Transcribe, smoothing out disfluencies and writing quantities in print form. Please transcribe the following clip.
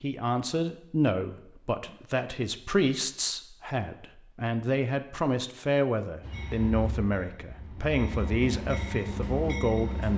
He answered, no, but that his priests had, and they had promised fair weather in North America, paying for these 1/5 of all gold and